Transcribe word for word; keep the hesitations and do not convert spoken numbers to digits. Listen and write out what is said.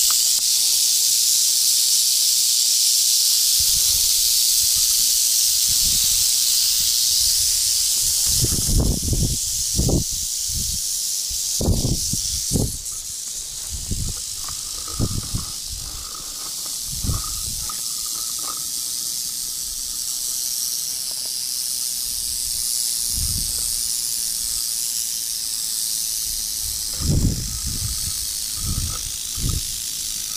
(no speech)